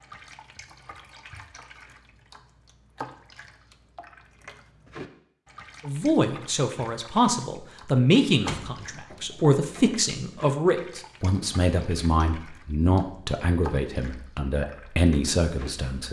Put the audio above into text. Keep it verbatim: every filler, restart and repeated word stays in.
Avoid, so far as possible, the making of contracts or the fixing of rate. Once made up his mind not to aggravate him under any circumstances.